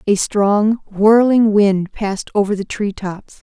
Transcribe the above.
A strong, whirling wind passed over the treetops.